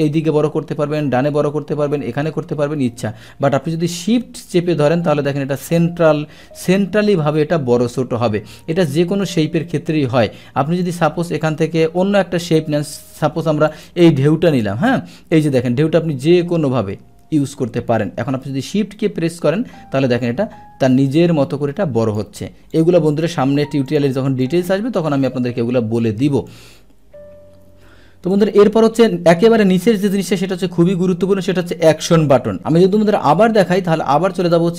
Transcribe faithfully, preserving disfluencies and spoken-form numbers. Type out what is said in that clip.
এইদিকে বড় করতে পারবেন, ডানে বড় করতে পারবেন, এখানে করতে পারবেন ইচ্ছা। বাট আপনি যদি শিফট চেপে ধরেন তাহলে দেখেন এটা সেন্ট্রাল সেন্ট্রালিভাবে এটা বড় ছোটো হবে। এটা যে কোনো শেপের ক্ষেত্রেই হয়। আপনি যদি সাপোজ এখান থেকে অন্য একটা শেপ নেন, সাপোজ আমরা এই ঢেউটা নিলাম, হ্যাঁ, এই যে দেখেন ঢেউটা আপনি যে কোনোভাবে ইউজ করতে পারেন। এখন আপনি যদি শিফটকে প্রেস করেন তাহলে দেখেন এটা তার নিজের মতো করে এটা বড় হচ্ছে। এগুলো বন্ধুরা সামনে টিউটোরিয়ালে যখন ডিটেলস আসবে তখন আমি আপনাদেরকে এগুলো বলে দিব। তো বন্ধুরা এরপর হচ্ছে একেবারে নিচের যে জিনিসটা সেটা হচ্ছে খুবই গুরুত্বপূর্ণ, সেটা হচ্ছে অ্যাকশন বাটন। আমি যদি তোমাদের আবার দেখাই তাহলে আবার চলে যাবো